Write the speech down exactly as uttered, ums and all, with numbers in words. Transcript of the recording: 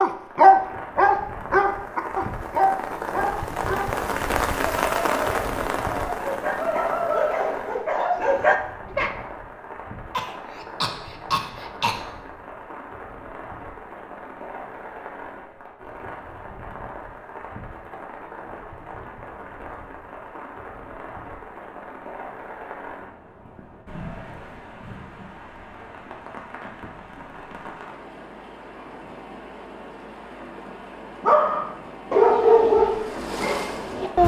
(no speech)